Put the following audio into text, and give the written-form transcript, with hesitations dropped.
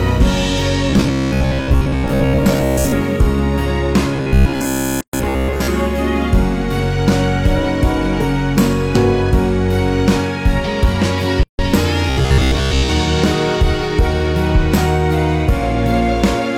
(no speech)